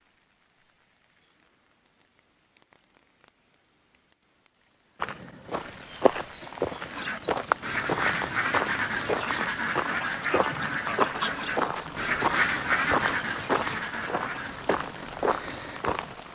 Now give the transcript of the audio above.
(no speech)